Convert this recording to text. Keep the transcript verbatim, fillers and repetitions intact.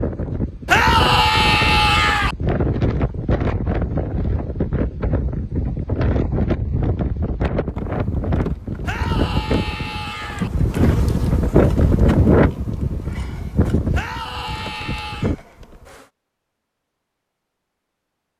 (no speech)